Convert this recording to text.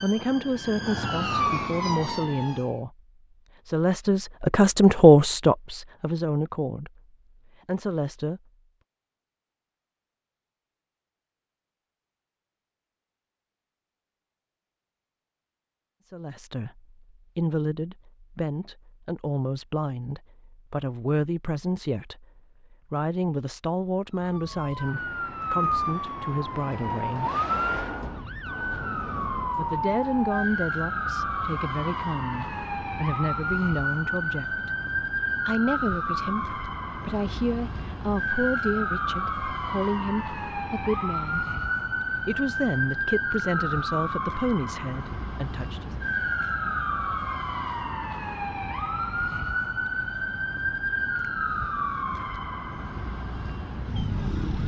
when they come to a certain spot before the mausoleum door, Sir Leicester's accustomed horse stops of his own accord, and Sir Leicester, invalided, bent, and almost blind, but of worthy presence yet, riding with a stalwart man beside him, constant to his bridle rein. But the dead and gone Dedlocks take it very calmly, and have never been known to object. I never look at him, but I hear our poor dear Richard calling him a good man. It was then that Kit presented himself at the pony's head and touched his...